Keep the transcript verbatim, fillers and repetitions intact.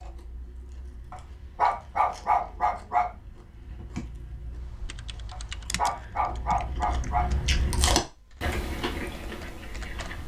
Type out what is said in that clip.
(no speech)